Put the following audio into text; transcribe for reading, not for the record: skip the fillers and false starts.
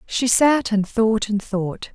She sat and thought and thought.